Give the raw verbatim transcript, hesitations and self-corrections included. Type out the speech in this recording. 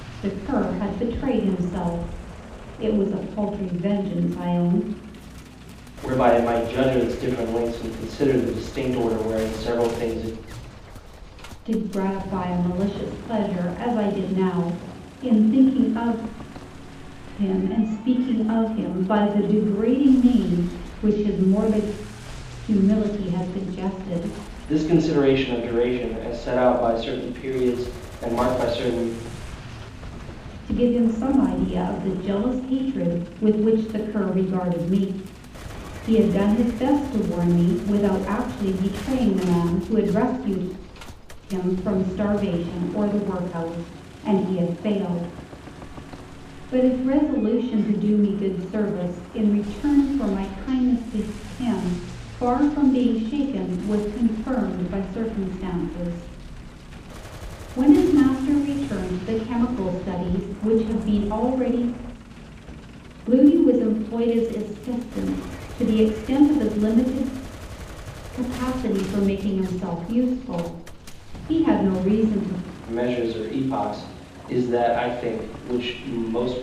The cur had betrayed himself. It was a paltry vengeance, I own. Whereby I might judge its different lengths and consider the distinct order wherein several things did gratify a malicious pleasure, as I did now, in thinking of him and speaking of him by the degrading name which his morbid humility had suggested. This consideration of duration, as set out by certain periods and marked by certain... to give him some idea of the jealous hatred with which the cur regarded me. He had done his best to warn me without actually betraying the man who had rescued him from starvation or the workhouse, and he had failed. But his resolution to do me good service in return for my kindness to him, far from being shaken, was confirmed by circumstances. When his master returned to the chemical studies, which have been already, Looney was employed as assistant to the extent of his limited capacity for making himself useful. He had no reason to measures or epochs is that, I think, which most